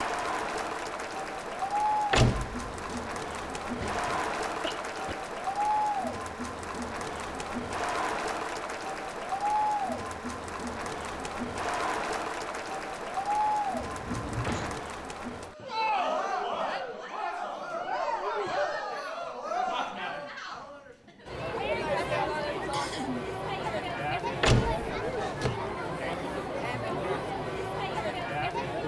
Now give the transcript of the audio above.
(no speech)